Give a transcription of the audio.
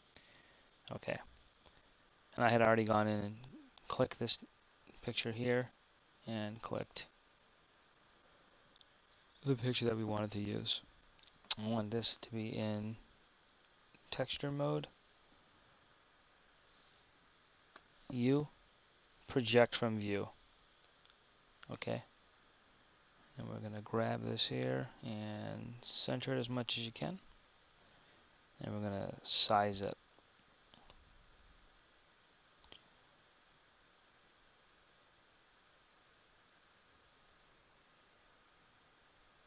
Okay. And I had already gone in and clicked this picture here and clicked the picture that we wanted to use. I want this to be in texture mode. Project from view. Okay. And we're going to grab this here and center it as much as you can. And we're going to size it.